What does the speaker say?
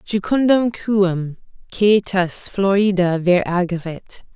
Jucundum quum, quietas Florida ver agavit.